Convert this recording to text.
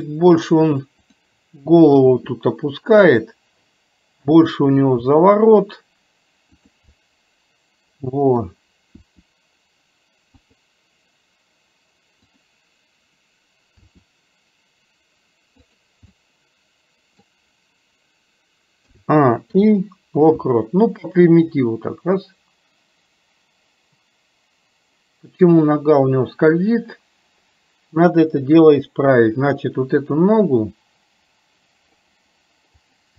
больше он голову тут опускает, больше у него заворот. Вот. И локрот. Ну, по примитиву так раз. Почему нога у него скользит? Надо это дело исправить. Значит, вот эту ногу